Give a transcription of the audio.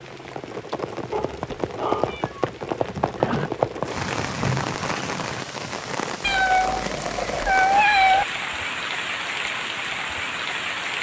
(no speech)